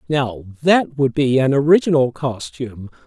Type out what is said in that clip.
Now, that would be an original costume,